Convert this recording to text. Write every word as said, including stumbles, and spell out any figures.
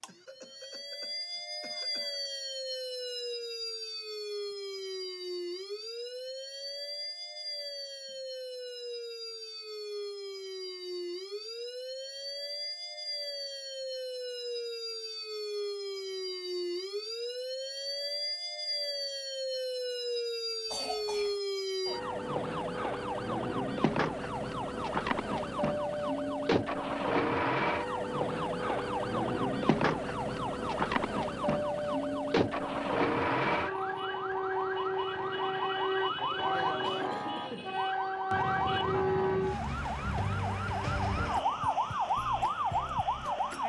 (no speech)